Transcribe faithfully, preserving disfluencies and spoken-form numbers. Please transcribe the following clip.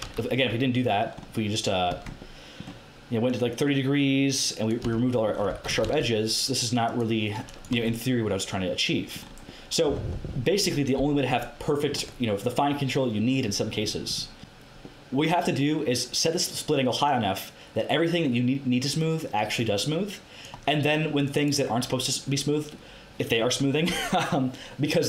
if, again, if we didn't do that, if we just uh, you know, went to like thirty degrees and we, we removed all our, our sharp edges, this is not really, you know, in theory, what I was trying to achieve. So basically, the only way to have perfect, you know, the fine control you need in some cases, what you have to do is set the split angle high enough that everything that you need, need to smooth actually does smooth. And then when things that aren't supposed to be smooth, if they are smoothing, um, because